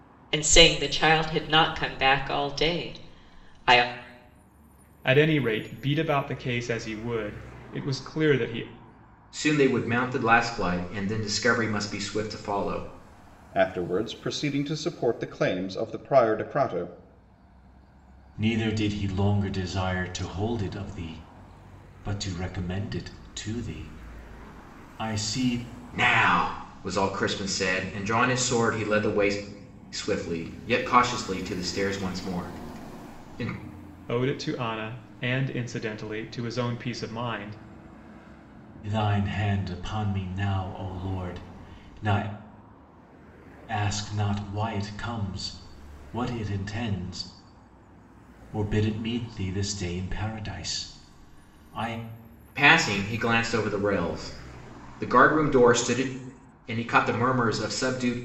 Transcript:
and saying the child had not come back all day. At any rate, beat about the case as he would, it was clear that Soon they would mount the last flight, and then discovery must be swift to follow. Afterwards, proceeding to support the claims of the Prior de Prato. Neither did he longer desire to hold it of thee, but to recommend it to thee. I see. Now, was all Crispin said, and drawing his sword, he led the way swiftly, yet cautiously, to the stairs once more. Owed it to Anna, and incidentally to his own peace of mind. Thine hand upon me now, O Lord. Now ask not why it comes, what it intends, or bid it meet thee this day in paradise. Passing, he glanced over the rails. The guardroom door stood, and he caught the murmurs of subdued